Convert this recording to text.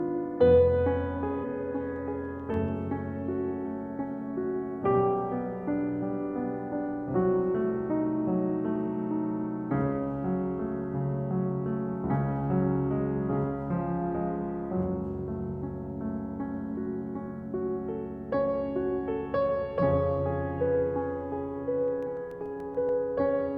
(no speech)